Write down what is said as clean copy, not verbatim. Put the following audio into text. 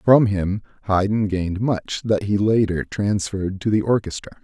From him, Haydn gained much that he later transferred to the orchestra.